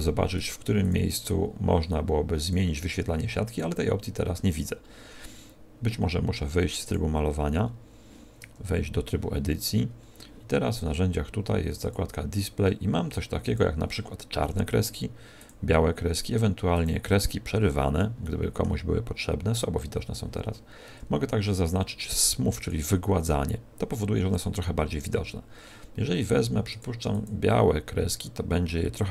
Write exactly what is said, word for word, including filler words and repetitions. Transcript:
zobaczyć, w którym miejscu można byłoby zmienić wyświetlanie siatki, ale tej opcji teraz nie widzę. Być może muszę wyjść z trybu malowania, wejść do trybu edycji i teraz w narzędziach tutaj jest zakładka Display i mam coś takiego jak na przykład czarne kreski, białe kreski, ewentualnie kreski przerywane, gdyby komuś były potrzebne, słabo widoczne są teraz. Mogę także zaznaczyć smooth, czyli wygładzanie. To powoduje, że one są trochę bardziej widoczne. Jeżeli wezmę, przypuszczam, białe kreski, to będzie je trochę